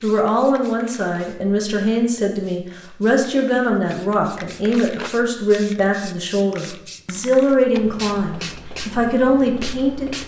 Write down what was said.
We were all on one side, and Mr. Haynes said to me, "Rest your gun on that rock and aim at the first rib back of the shoulder." Exhilarating climb. If I could only paint it